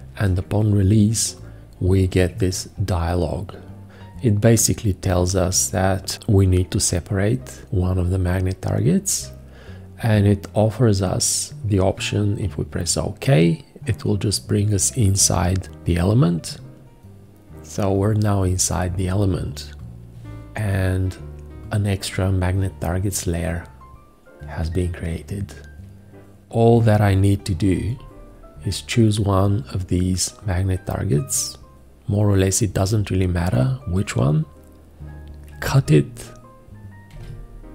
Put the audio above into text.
And upon release, we get this dialog. It basically tells us that we need to separate one of the magnet targets, and it offers us the option, if we press OK, it will just bring us inside the element. So we're now inside the element, and an extra magnet targets layer has been created. All that I need to do is choose one of these magnet targets. More or less, it doesn't really matter which one. Cut it